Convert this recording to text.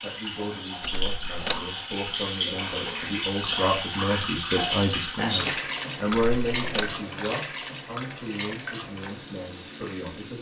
That is already correct, Matthew. Of course, some resemblance to the old grass of mercies that I described, and were in many cases rough, unclean, ignorant men for the opposite